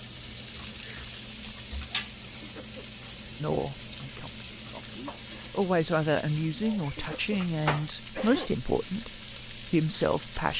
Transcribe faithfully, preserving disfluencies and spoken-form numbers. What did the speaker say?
nor uncomfortable, always either amusing or touching, and, most important, himself passionate.